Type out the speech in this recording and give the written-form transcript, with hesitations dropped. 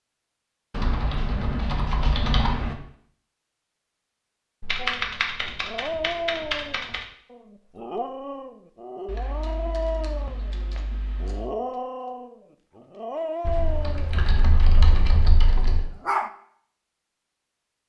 (no speech)